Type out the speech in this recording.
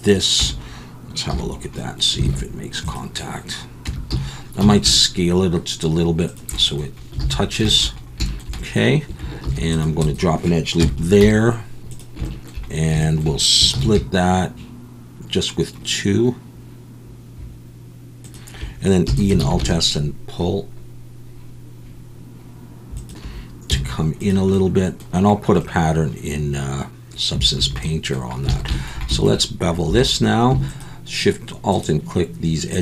this. Let's have a look at that and see if it makes contact. I might scale it just a little bit so it touches. Okay, and I'm going to drop an edge loop there, and we'll split that just with 2, and then E and Alt S and pull to come in a little bit, and I'll put a pattern in Substance Painter on that. So let's bevel this now. Shift Alt and click these edges.